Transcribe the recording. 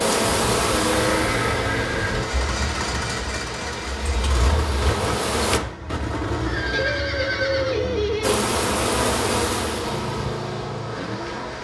(no speech)